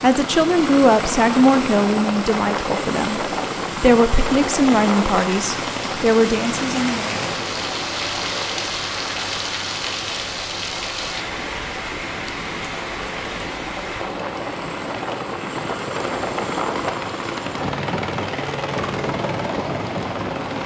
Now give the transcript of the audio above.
As the children grew up, Sagamore Hill remained delightful for them. There were picnics and riding parties. There were dances and